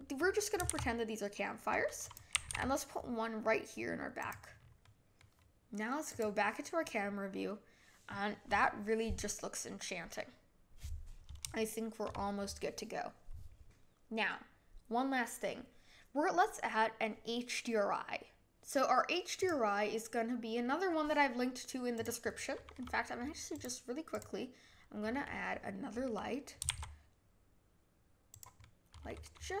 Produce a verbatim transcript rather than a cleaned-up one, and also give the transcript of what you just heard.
we're just gonna pretend that these are campfires. And let's put one right here in our back. Now let's go back into our camera view. And that really just looks enchanting. I think we're almost good to go. Now, one last thing. We're, let's add an H D R I. So our H D R I is going to be another one that I've linked to in the description. In fact, I'm actually just really quickly, I'm going to add another light. Like just